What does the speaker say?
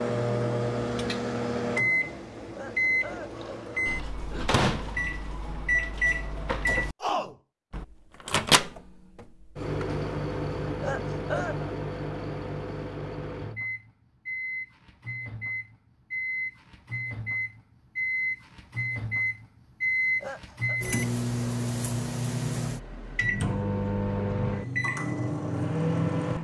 (no speech)